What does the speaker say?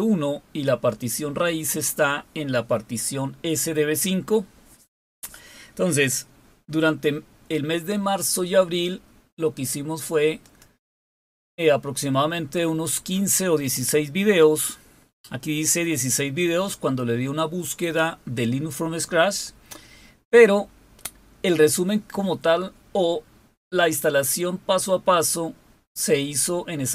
1 y la partición raíz está en la partición S de B5. Entonces, durante el mes de marzo y abril, lo que hicimos fue aproximadamente unos 15 o 16 videos. Aquí dice 16 videos cuando le di una búsqueda de Linux from Scratch, pero el resumen como tal o la instalación paso a paso se hizo en